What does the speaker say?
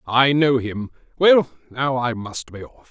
I know him. Well, now I must be off.